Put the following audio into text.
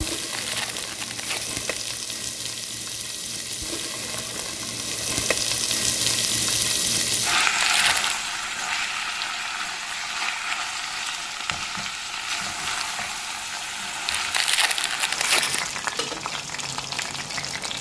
(no speech)